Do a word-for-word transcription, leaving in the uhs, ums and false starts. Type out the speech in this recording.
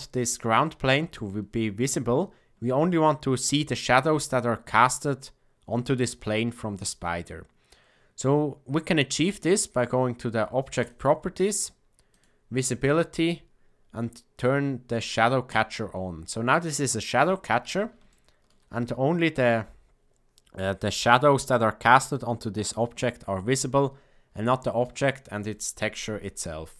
this ground plane to be visible. We only want to see the shadows that are casted onto this plane from the spider. So we can achieve this by going to the object properties, visibility, and turn the shadow catcher on. So now this is a shadow catcher, and only the uh, the shadows that are casted onto this object are visible and not the object and its texture itself.